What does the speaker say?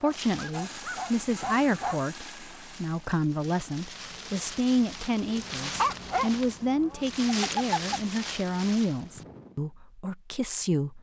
Fortunately, Mrs. Eyrecourt, now convalescent, was staying at 10 Acres, and was then taking the air in her chair on wheels. Or kiss you,